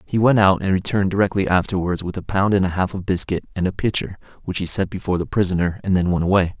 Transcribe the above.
He went out and returned directly afterwards with £1.50 of biscuit and a pitcher, which he set before the prisoner and then went away.